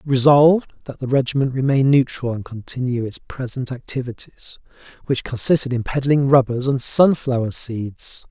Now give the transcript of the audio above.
resolved that the regiment remain neutral and continue its present activities, which consisted in peddling rubbers and sunflower seeds.